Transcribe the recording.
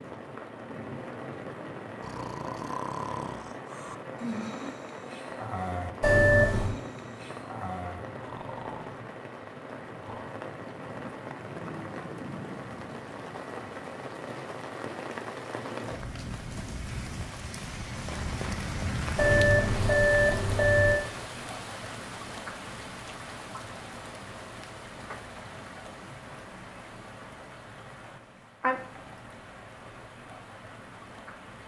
(no speech)